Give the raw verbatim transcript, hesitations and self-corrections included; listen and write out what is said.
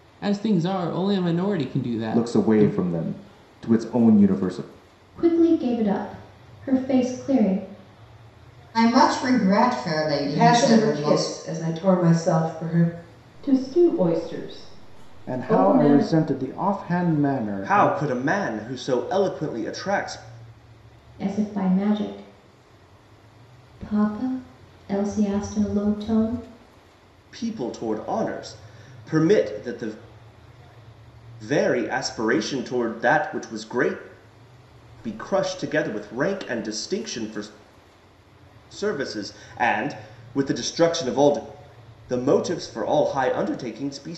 As things are, only a minority can do that. Looks away from them, to its own universe. Quickly gave it up, her face clearing. I much regret, fair lady. Passion her kiss as I tore myself for her. To stew oysters. And how oh, I resented the offhand manner. How could a man who so eloquently attracts... As if by magic. Papa? Elsie asked in a low tone. People toward honors. Permit that the very aspiration toward that which was great be crushed together with rank and distinction for services, and, with the destruction of all the motives for all high undertakings, be